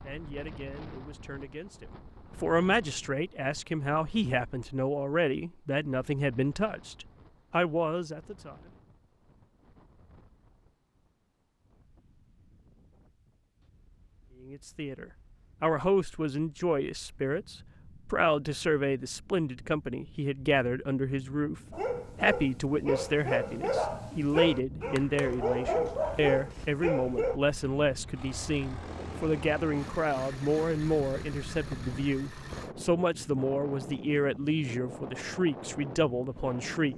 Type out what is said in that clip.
and yet again it was turned against him. For a magistrate asked him how he happened to know already that nothing had been touched. I was, at the time, its theater. Our host was in joyous spirits, proud to survey the splendid company he had gathered under his roof, happy to witness their happiness, elated in their elation. Ere every moment less and less could be seen, for the gathering crowd more and more intercepted the view. So much the more was the ear at leisure for the shrieks redoubled upon shrieks.